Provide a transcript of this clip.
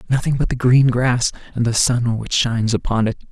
nothing but the green grass and the sun which shines upon it.